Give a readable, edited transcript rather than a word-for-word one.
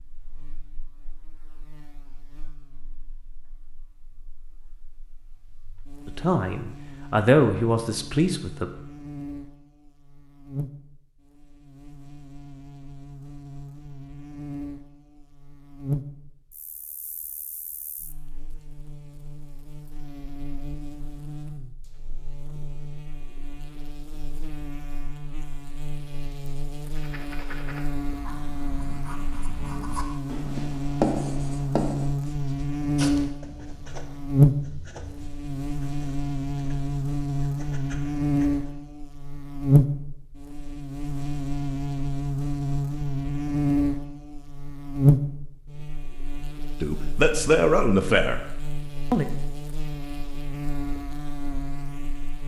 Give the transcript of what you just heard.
The time, although he was displeased with them. That's their own affair.